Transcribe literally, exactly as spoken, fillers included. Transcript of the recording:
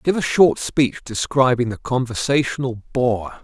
Give a short speech describing the conversational bore.